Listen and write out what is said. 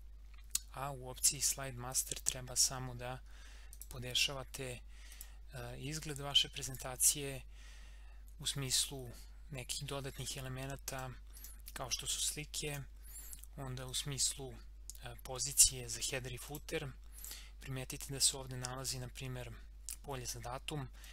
a u opciji Slide Master treba samo da podešavate izgled vaše prezentacije u smislu nekih dodatnih elemenata kao što su slike, onda u smislu pozicije za header i footer. Primetite da se ovdje nalazi na primjer polje za datum,